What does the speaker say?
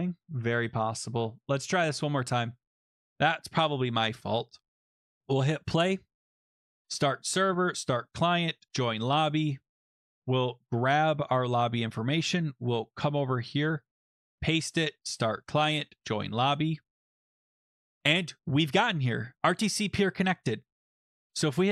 Very possible. Let's try this one more time. That's probably my fault. We'll hit play, start server, start client, join lobby. We'll grab our lobby information. We'll come over here, paste it, start client, join lobby. And we've gotten here. RTC peer connected. So if we